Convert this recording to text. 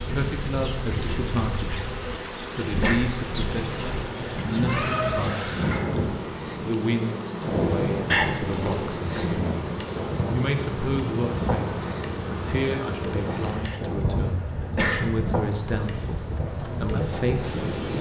particular specific party to the leaves of the zesta, nothing but the winds to the waves, to the rocks and the moon. You may suppose what fate, fear I shall be obliged to return, and with her is doubtful, and my fate